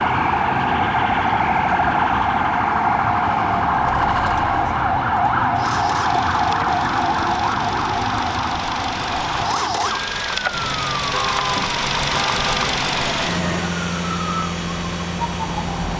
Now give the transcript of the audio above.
(no speech)